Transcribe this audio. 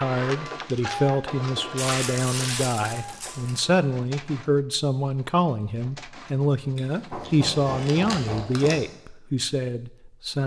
tired that he felt he must lie down and die, when suddenly he heard someone calling him, and looking up, he saw Nyanu the ape, who said, "Son